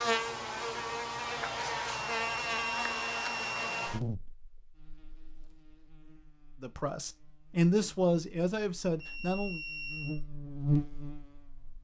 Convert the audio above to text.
The press. And this was, as I have said, not only